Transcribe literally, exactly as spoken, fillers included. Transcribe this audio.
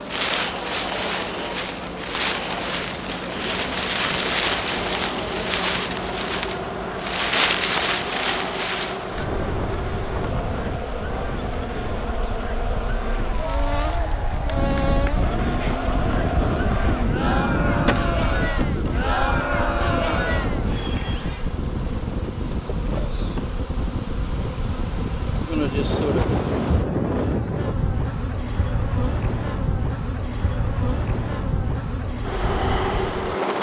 I'm gonna just sort of